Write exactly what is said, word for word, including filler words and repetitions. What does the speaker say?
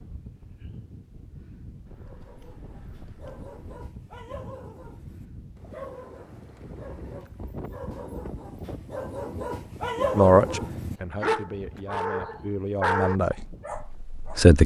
Norwich and hope to be at Yarmouth early on Monday, said the